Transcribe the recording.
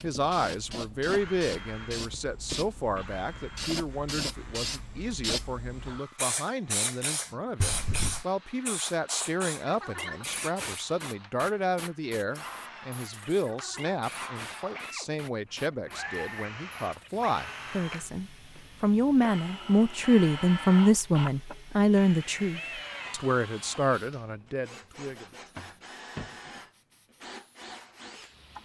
His eyes were very big, and they were set so far back that Peter wondered if it wasn't easier for him to look behind him than in front of him. While Peter sat staring up at him, Scrapper suddenly darted out into the air, and his bill snapped in quite the same way Chebec's did when he caught a fly. Ferguson, from your manner, more truly than from this woman, I learned the truth. Where it had started, on a dead twig of